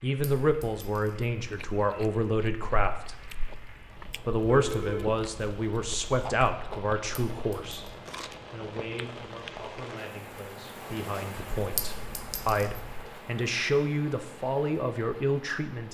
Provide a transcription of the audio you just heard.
Even the ripples were a danger to our overloaded craft. But the worst of it was that we were swept out of our true course and away from our proper landing place behind the point. And to show you the folly of your ill treatment